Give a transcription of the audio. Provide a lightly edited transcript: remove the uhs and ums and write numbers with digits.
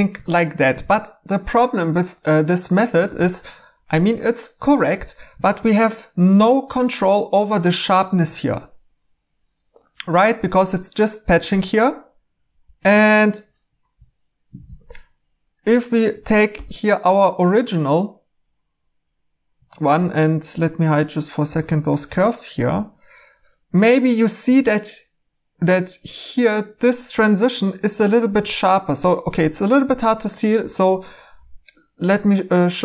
like that. But the problem with this method is, I mean, it's correct, but we have no control over the sharpness here, right? Because it's just patching here. And if we take here our original one, and let me hide just for a second those curves here, maybe you see that here this transition is a little bit sharper. So, okay, it's a little bit hard to see, so let me show